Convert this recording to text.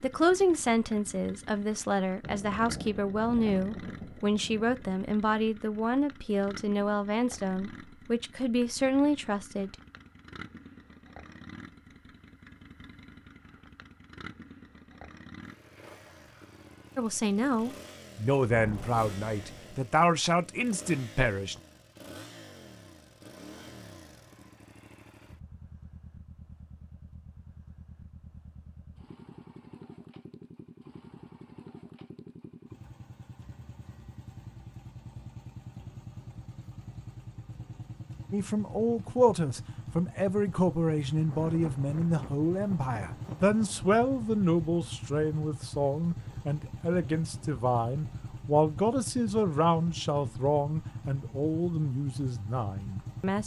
The closing sentences of this letter, as the housekeeper well knew when she wrote them, embodied the one appeal to Noel Vanstone which could be certainly trusted. I will say no. Know then, proud knight, that thou shalt instant perish. From all quarters, from every corporation and body of men in the whole empire. Then swell the noble strain with song and elegance divine, while goddesses around shall throng and all the muses nine.